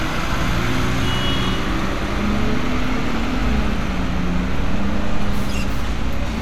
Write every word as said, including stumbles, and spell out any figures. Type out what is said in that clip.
(no speech)